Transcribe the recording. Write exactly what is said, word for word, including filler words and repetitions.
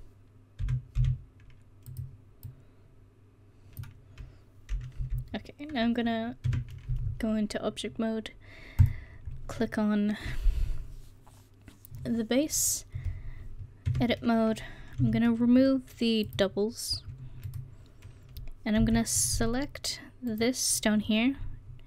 Okay, now I'm gonna go into object mode, click on the base, edit mode. I'm gonna remove the doubles, and I'm gonna select this down here